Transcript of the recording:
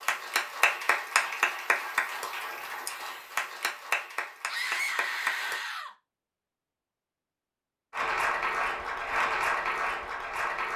(no speech)